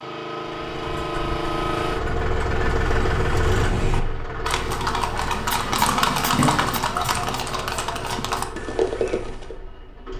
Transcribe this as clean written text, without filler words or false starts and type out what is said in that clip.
(no speech)